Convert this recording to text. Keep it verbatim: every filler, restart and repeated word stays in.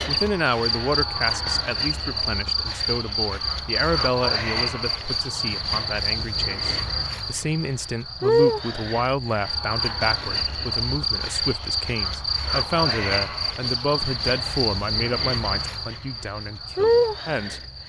Within an hour, the water casks at least replenished and stowed aboard, the Arabella and the Elizabeth put to sea upon that angry chase. The same instant, the Luke with a wild laugh bounded backward, with a movement as swift as Cain's. I found her there, and above her dead form I made up my mind to hunt you down and kill you. And,